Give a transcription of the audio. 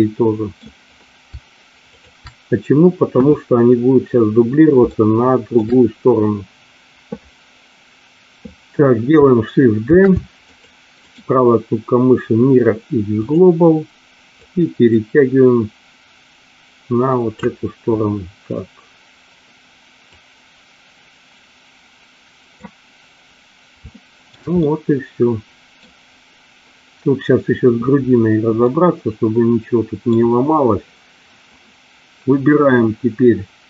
тоже. Почему? Потому что они будут сейчас дублироваться на другую сторону. Так, делаем Shift-D. Правая кнопка мыши Mirror X Global. И перетягиваем на вот эту сторону. Так. Ну вот и все. Тут сейчас еще с грудиной разобраться, чтобы ничего тут не ломалось. Выбираем теперь